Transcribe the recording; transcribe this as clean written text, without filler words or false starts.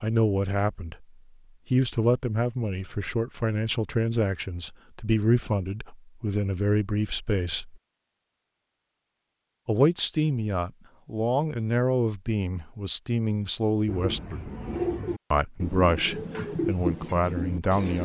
I know what happened. He used to let them have money for short financial transactions to be refunded within a very brief space. A white steam yacht, long and narrow of beam, was steaming slowly westward. And brush and went clattering down the